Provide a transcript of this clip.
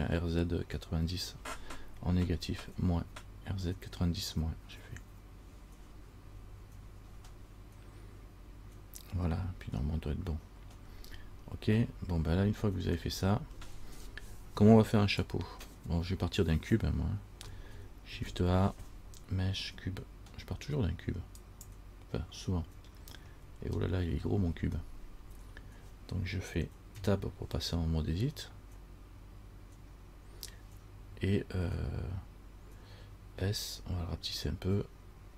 RZ90 en négatif, moins RZ90 moins, j'ai fait. Voilà, puis normalement doit être bon. Ok, bon bah là une fois que vous avez fait ça, comment on va faire un chapeau? Bon, je vais partir d'un cube, hein, moi. Shift A, Mesh, cube. Je pars toujours d'un cube. Enfin, souvent. Et oh là là, il est gros mon cube. Donc je fais Tab pour passer en mode Edit. Et S, on va le rapetisser un peu.